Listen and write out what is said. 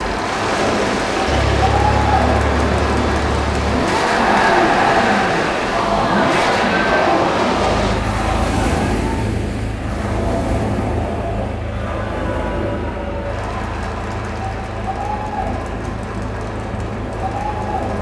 (no speech)